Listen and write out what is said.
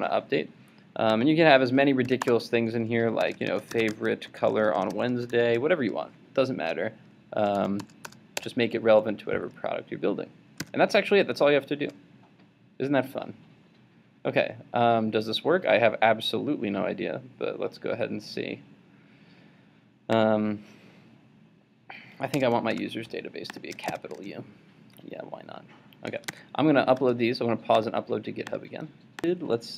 update. And you can have as many ridiculous things in here, like, you know, favorite color on Wednesday, whatever you want. Doesn't matter. Just make it relevant to whatever product you're building. And that's actually it. That's all you have to do. Isn't that fun? Okay, does this work? I have absolutely no idea, but let's go ahead and see. I think I want my users database to be a capital U. Yeah, why not? Okay, I'm going to upload these. I'm going to pause and upload to GitHub again. Let's